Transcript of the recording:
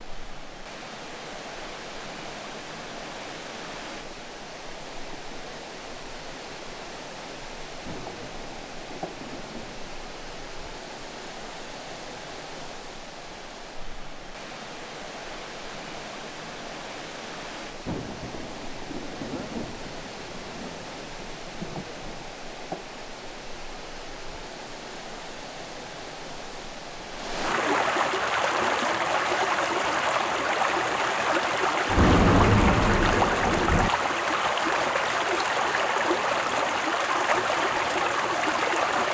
(no speech)